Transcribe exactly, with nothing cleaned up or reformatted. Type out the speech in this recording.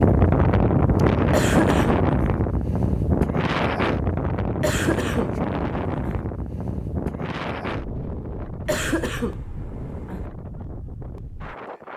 (no speech)